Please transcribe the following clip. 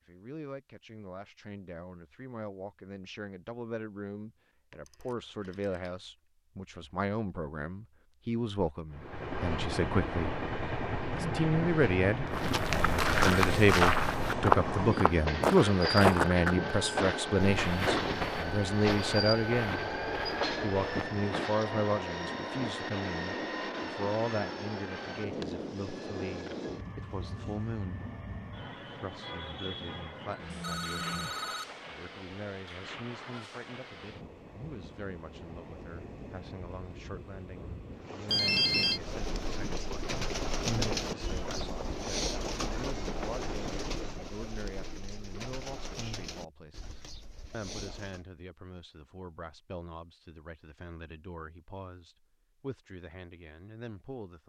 If you really like catching the last train down, a 3-mile walk, and then sharing a double-bedded room at a poor sort of alehouse, which was my own program, he was welcome. And she said quickly, "Is tea nearly ready, Ed?" Under the table, took up the book again. He wasn't the kind of man you'd press for explanations, and presently we set out again. He walked with me as far as my lodgings, refused to come in, and for all that lingered at the gate as if loath to leave. It was the full moon, rusty and bloated and flattened by the ocean. Berkeley Mary's smooth things brightened up a bit, and he was very much in love with her, passing along the short landing. Ordinary afternoon in the middle of Oxford Street, of all places. And put his hand to the uppermost of the 4 brass bell knobs to the right of the fan-lighted door. He paused, withdrew the hand again, and then pulled the